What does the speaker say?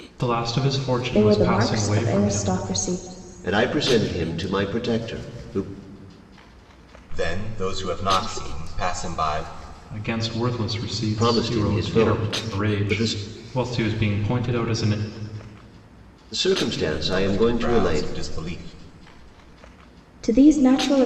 The last of his fortune was passing away from him. And I presented him to my protector, who... Then those who have not seen pass him by. Against worthless receipts, he rose bitter with rage, whilst he was being pointed out as an... The circumstance I am going to relate... disbelief. To these natural